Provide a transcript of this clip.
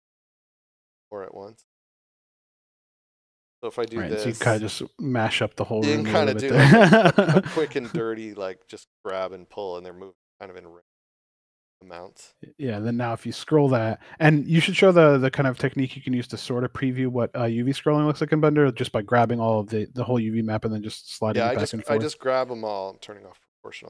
4 at once. So if I do this, so you kind of just mash up the whole room. You can kind of do like a quick and dirty, like just grab and pull, and they're moving kind of in amounts. Yeah. Then now if you scroll that, and you should show the kind of technique you can use to sort of preview what UV scrolling looks like in Blender, just by grabbing all of the whole UV map and then just sliding it back and forth. I just grab them all. I'm turning off proportional.